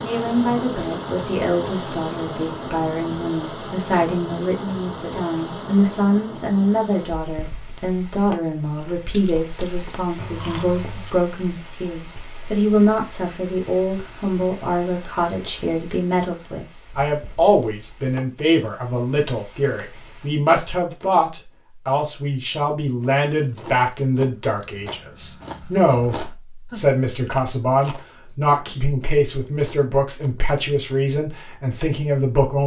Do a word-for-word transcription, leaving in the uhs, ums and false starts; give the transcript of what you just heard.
Kneeling by the bed was the eldest daughter of the expiring woman, reciting the Litany of the Dying, and the sons and another daughter and daughter-in-law repeated the responses in voices broken with tears. But he will not suffer the old, humble Arler cottage here to be meddled with. I have always been in favor of a little fury. We must have thought, else we shall be landed back in the Dark Ages. No, said Mister Casaubon, not keeping pace with Mister Brooke's impetuous reason, and thinking of the book only.